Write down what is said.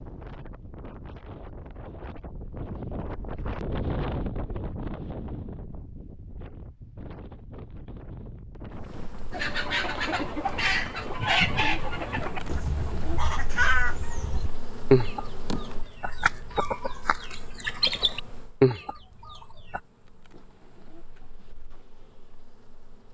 (no speech)